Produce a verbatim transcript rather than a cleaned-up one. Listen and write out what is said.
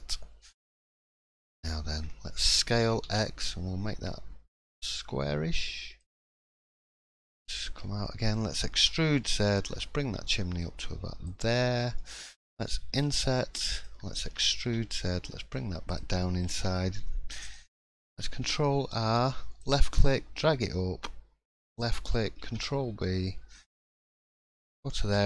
Now then, let's scale X and we'll make that squarish. Just come out again, let's extrude Z, let's bring that chimney up to about there. Let's insert, let's extrude Z, let's bring that back down inside. Let's control R, left click, drag it up, left click, control B, go to there.